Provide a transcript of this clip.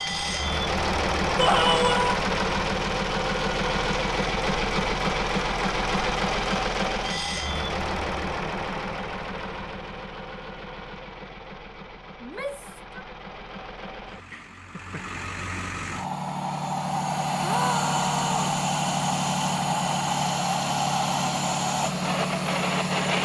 (no speech)